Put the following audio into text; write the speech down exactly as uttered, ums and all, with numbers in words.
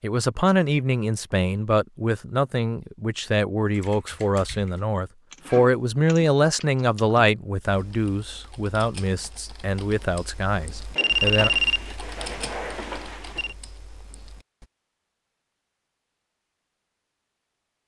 It was upon an evening in Spain, but with nothing which that word evokes for us in the north, for it was merely a lessening of the light without dews, without mists, and without skies. And then